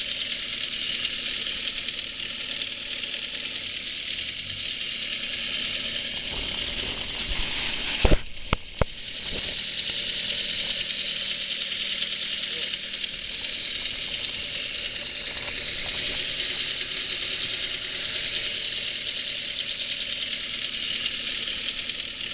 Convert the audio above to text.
(no speech)